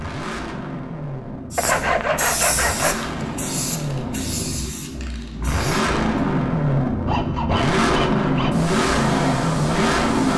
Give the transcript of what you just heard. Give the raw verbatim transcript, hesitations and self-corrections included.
(no speech)